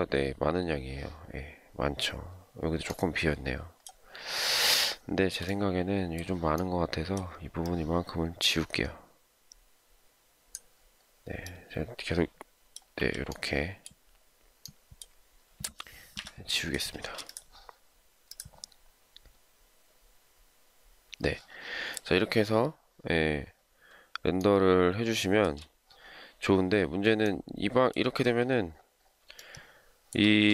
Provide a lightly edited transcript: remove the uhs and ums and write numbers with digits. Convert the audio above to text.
네, 많은 양이에요. 네, 많죠. 여기도 조금 비었네요. 근데 제 생각에는 이게 좀 많은 것 같아서 이 부분 이만큼은 지울게요. 네, 제가 계속 이렇게 지우겠습니다. 네, 자 이렇게 해서 렌더를 해주시면 좋은데, 문제는 이렇게 되면은